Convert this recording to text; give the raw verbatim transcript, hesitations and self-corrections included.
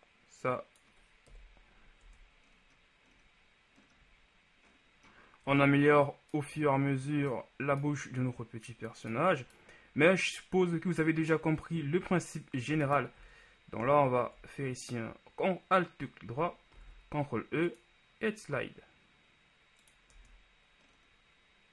Ça. On améliore au fur et à mesure la bouche de notre petit personnage. Mais je suppose que vous avez déjà compris le principe général. Donc là, on va faire ici un Alt clic droit, contrôle E et slide.